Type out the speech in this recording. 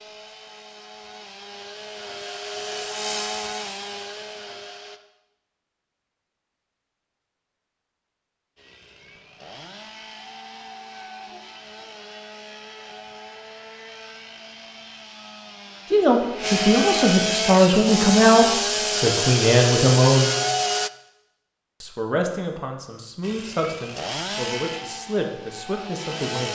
We also hit the stars when we come out," said Queen Anne with a moan. Were resting upon some smooth substance over which he slid with the swiftness of the wind.